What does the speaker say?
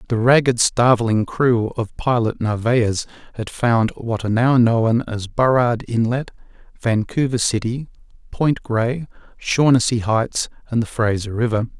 The ragged, starveling crew of pilot Narvaez had found what are now known as Burrard Inlet, Vancouver City, Point Grey, Shaughnessy Heights, and the Fraser River.